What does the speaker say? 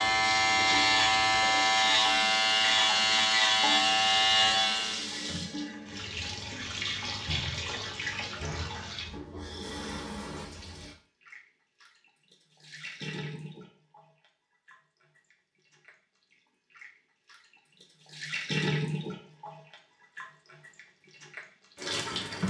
(no speech)